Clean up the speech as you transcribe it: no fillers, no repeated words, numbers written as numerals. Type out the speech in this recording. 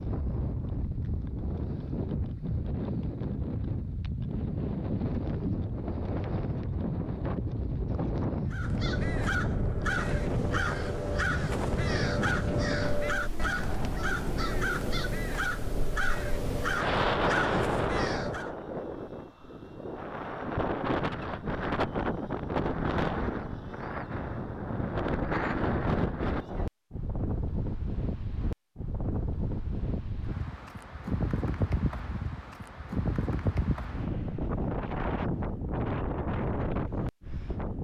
(no speech)